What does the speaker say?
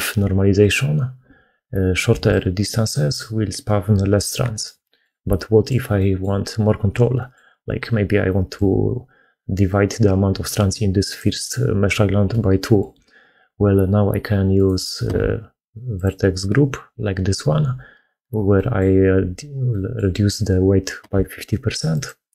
normalization, shorter distances will spawn less runs. But what if I want more control? Like maybe I want to divide the amount of strands in this first mesh island by 2. Well, now I can use vertex group like this one, where I reduce the weight by 50%,